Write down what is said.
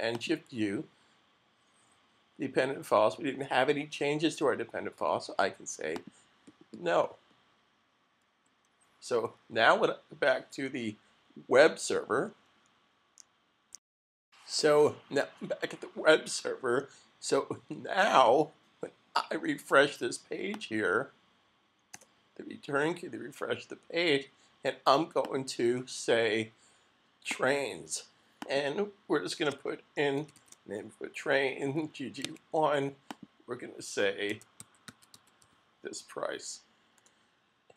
and Shift U, dependent false. We didn't have any changes to our dependent false, so I can say no. So now we'll go back to the web server. So now back at the web server. So now when I refresh this page here, the return key to refresh the page, and I'm going to say trains. And we're just going to put in name for train, GG1. We're going to say this price.